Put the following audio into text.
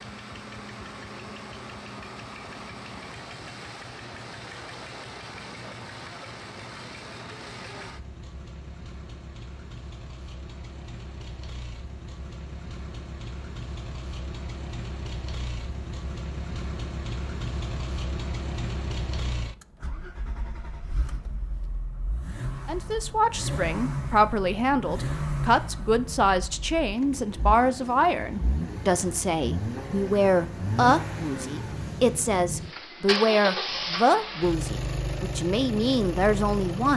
And this watch spring, properly handled, cuts good-sized chains and bars of iron. Doesn't say, beware a woozy. It says, beware the woozy, which may mean there's only one.